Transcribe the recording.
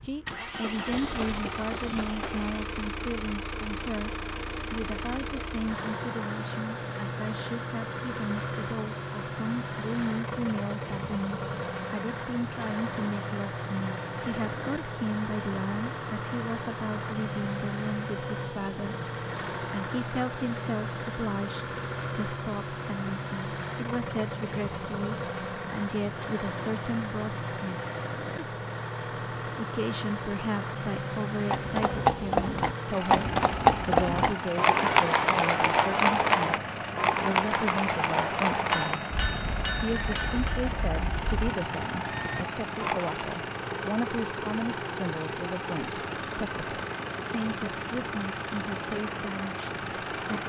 She evidently regarded my smiles and feelings for her with about the same consideration as I should have given to those of some gloomy female baboon had it been trying to make love to me. She had caught him by the arm as he was about leaving the room with his father, and he felt himself obliged to stop and listen. It was said regretfully, and yet with a certain brusqueness, occasioned perhaps by over excited feelings. However, the laws of those episode followed a certain scheme, as represented by its instrument. He is distinctly said to be the same as Quetzalcoatl, one of whose commonest symbols was a flint, Teclapa. Pains of sweetness in her face vanished.